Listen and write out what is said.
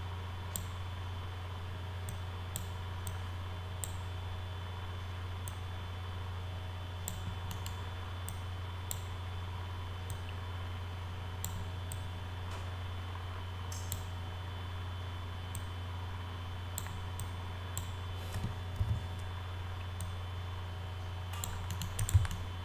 (no speech)